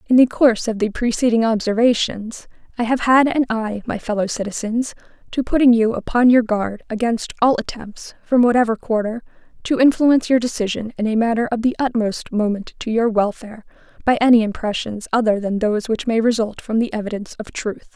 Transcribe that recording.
In the course of the preceding observations, I have had an eye, my fellow citizens, to putting you upon your guard against all attempts, from whatever quarter, to influence your decision in a matter of the utmost moment to your welfare, by any impressions other than those which may result from the evidence of truth.